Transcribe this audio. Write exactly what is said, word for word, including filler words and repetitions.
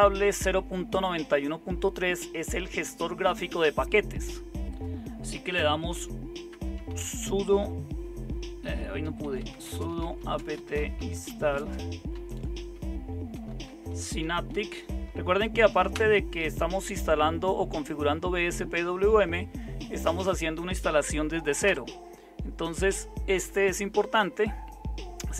cero punto noventa y uno punto tres es el gestor gráfico de paquetes, así que le damos sudo eh, hoy no pude sudo apt install Synaptic. Recuerden que aparte de que estamos instalando o configurando B S P W M, estamos haciendo una instalación desde cero, entonces este es importante.